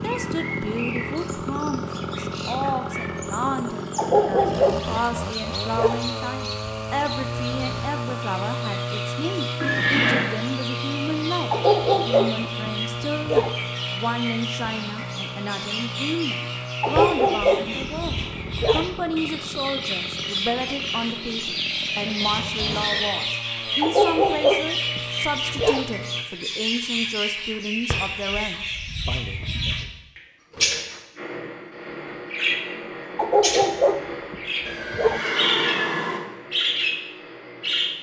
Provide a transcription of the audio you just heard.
There stood beautiful palm trees, oaks, and plantains. There was parsley and flowering thyme. Every tree and every flower had its name. Each of them was a human life, human friend still lived, one in China and another in Greenland, round about in the world. Companies of soldiers billeted on the pavement, and martial law was, in some places, substituted for the ancient jurisprudence of the realm.